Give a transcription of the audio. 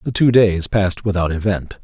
The 2 days passed without event.